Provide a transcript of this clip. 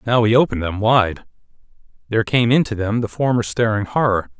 Now he opened them wide. There came into them the former staring horror.